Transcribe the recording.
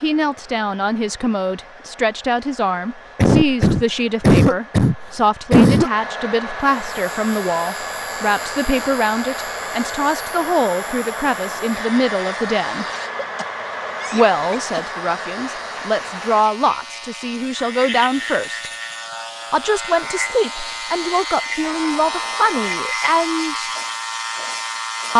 He knelt down on his commode, stretched out his arm, seized the sheet of paper, softly detached a bit of plaster from the wall, wrapped the paper round it, and tossed the whole through the crevice into the middle of the den. "Well," said the ruffians, "let's draw lots to see who shall go down first." "I just went to sleep and woke up feeling rather funny, and